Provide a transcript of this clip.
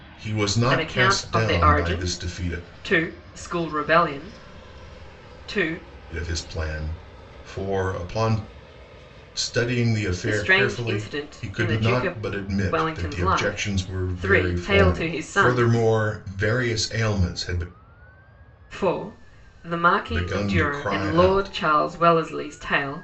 He was not cast down by this defeat. 2. School rebellion. 2. Of his plan. 4. Upon studying the affair carefully, he could not but admit that the objections were very formal. To his son. Furthermore, various ailments had been 4. The Marquis of Durham and Lord Charles Wellesley's tale